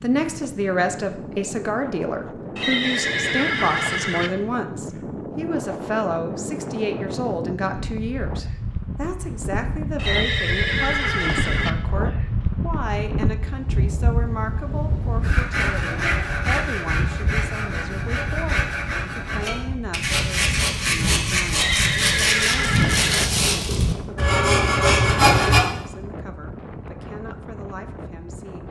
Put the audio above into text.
The next is the arrest of a cigar dealer who used stamp boxes more than once. He was a fellow 68 years old and got 2 years. That's exactly the very thing that puzzles me, said Harcourt. Why, in a country so remarkable for fertility, everyone should be so miserably poor? Plainly enough, in the cover, but cannot for the life of him see